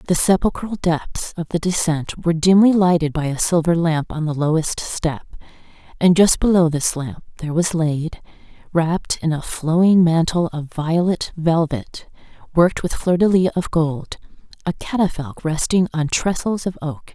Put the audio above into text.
The sepulchral depths of the descent were dimly lighted by a silver lamp on the lowest step, and just below this lamp there was laid, wrapped in a flowing mantle of violet velvet, worked with fleur-de-lis of gold, a catafalque resting on trestles of oak.